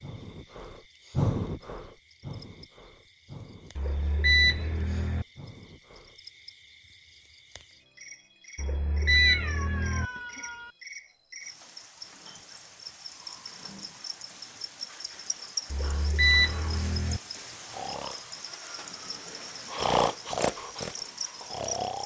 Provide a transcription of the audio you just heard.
(no speech)